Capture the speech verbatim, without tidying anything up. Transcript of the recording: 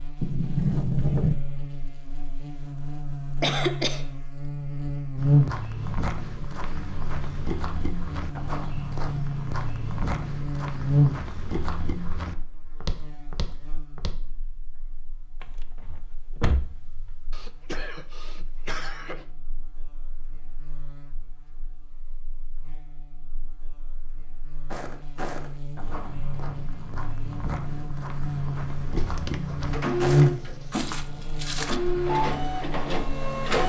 (no speech)